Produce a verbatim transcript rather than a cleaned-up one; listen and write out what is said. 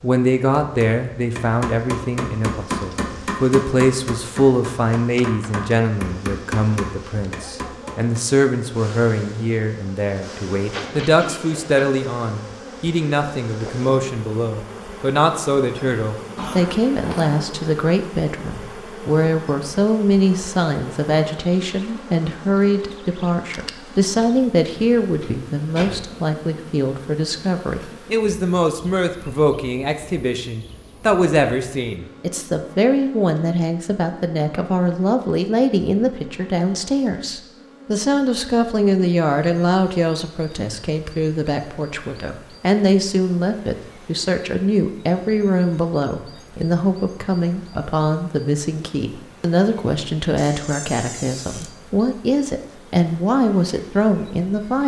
When they got there, they found everything in a bustle, for the place was full of fine ladies and gentlemen who had come with the prince, and the servants were hurrying here and there to wait. The ducks flew steadily on, heeding nothing of the commotion below, but not so the turtle. They came at last to the great bedroom, where were so many signs of agitation and hurried departure, deciding that here would be the most likely field for discovery. It was the most mirth-provoking exhibition that was ever seen. It's the very one that hangs about the neck of our lovely lady in the picture downstairs. The sound of scuffling in the yard and loud yells of protest came through the back porch window, and they soon left it to search anew every room below in the hope of coming upon the missing key. Another question to add to our catechism. What is it, and why was it thrown in the fire?